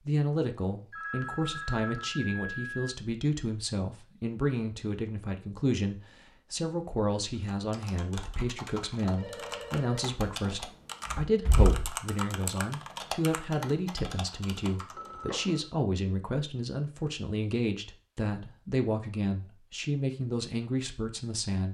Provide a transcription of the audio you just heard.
The analytical, in course of time achieving what he feels to be due to himself, in bringing to a dignified conclusion several quarrels he has on hand with the pastry cook's man, announces breakfast. "I did hope," Veneering goes on, "to have had Lady Tippins to meet you, but she is always in request and is unfortunately engaged." That they walk again, she making those angry spurts in the sand,